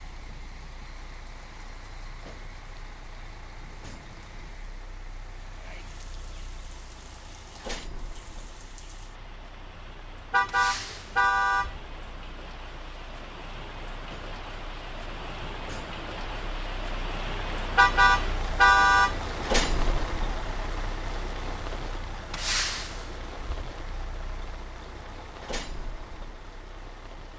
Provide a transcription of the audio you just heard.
(no speech)